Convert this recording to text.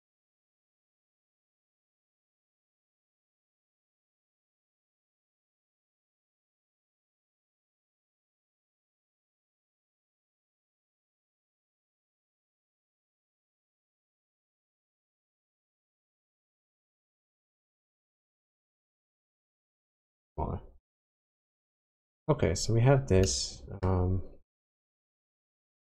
Okay, so we have this.